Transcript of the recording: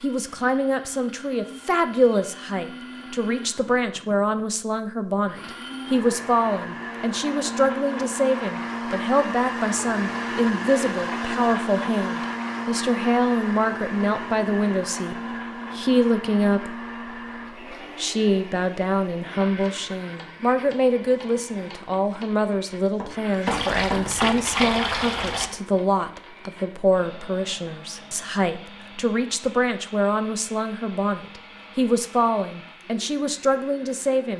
He was climbing up some tree of fabulous height to reach the branch whereon was slung her bonnet. He was fallen, and she was struggling to save him, but held back by some invisible, powerful hand. Mr. Hale and Margaret knelt by the window seat, he looking up. She bowed down in humble shame. Margaret made a good listener to all her mother's little plans for adding some small comforts to the lot of the poorer parishioners. Height to reach the branch whereon was slung her bonnet. He was falling, and she was struggling to save him,